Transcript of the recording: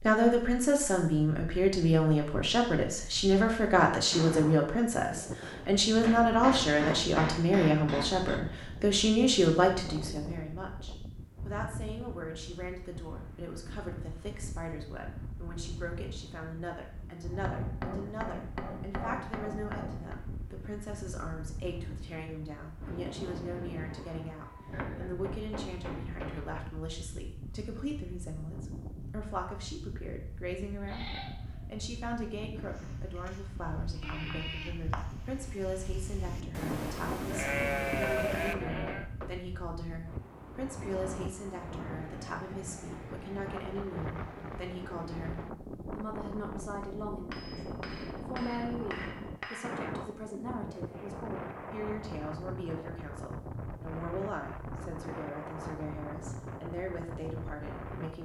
Now, though the Princess Sunbeam appeared to be only a poor shepherdess, she never forgot that she was a real princess, and she was not at all sure that she ought to marry a humble shepherd, though she knew she would like to do so very much. Without saying a word, she ran to the door, but it was covered with a thick spider's web, and when she broke it, she found another, and another, and another. In fact, there was no end to them. The princess's arms ached with tearing them down, and yet she was no nearer to getting out, and the wicked enchanter behind her laughed maliciously. To complete the resemblance, her flock of sheep appeared, grazing around her, and she found a gay crook adorned with flowers upon the bank of the river. Prince Peerless hastened after her at the top of the speed. Then he called to her. Prince Peerless hastened after her at the top of his speed, but could not get any nearer. Then he called to her. The mother had not resided long in the country. Before Mary Lee, the subject of the present narrative, was born. Hear your tales, or be of your counsel. No more will I, said Sir Gareth and Sir Gaheris, and therewith they departed, making